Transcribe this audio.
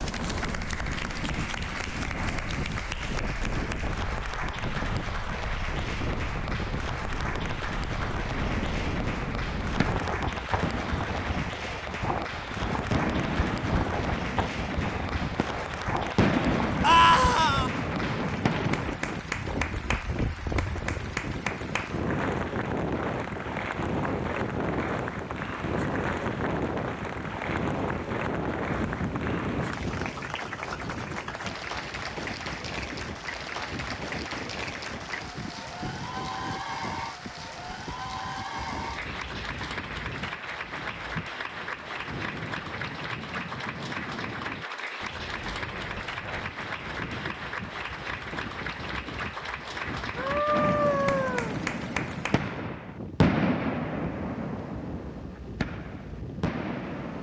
(no speech)